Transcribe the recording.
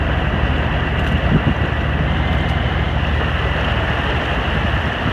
(no speech)